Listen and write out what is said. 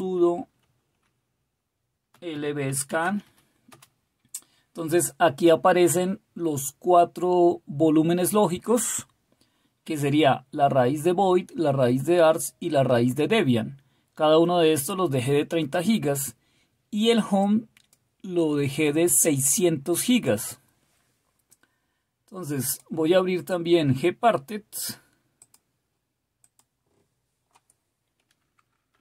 sudo lbscan. Entonces aquí aparecen los 4 volúmenes lógicos, que sería la raíz de Void, la raíz de Arch y la raíz de Debian. Cada uno de estos los dejé de 30 GB y el home lo dejé de 600 GB. Entonces voy a abrir también gparted.